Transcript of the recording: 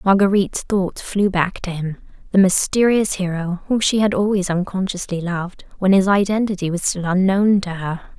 Marguerite's thoughts flew back to him, the mysterious hero who she had always unconsciously loved when his identity was still unknown to her.